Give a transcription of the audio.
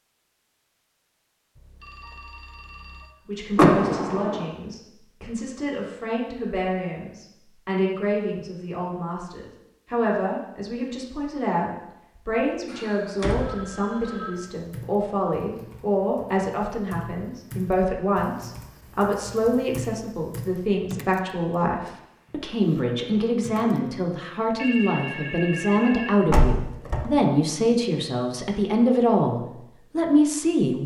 which composed his lodgings, consisted of framed herbariums and engravings of the old masters. However, as we have just pointed out, brains which are absorbed in some bit of wisdom or folly, or, as it often happens, in both at once, are but slowly accessible to the things of actual life. Cambridge and get examined till the heart and life have been examined out of you. Then you say to yourselves at the end of it all, let me see